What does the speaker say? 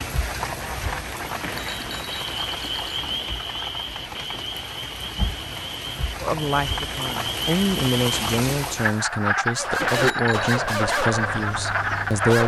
Of life to come. Only in the most general terms can I trace the ever origins of these present views, as they are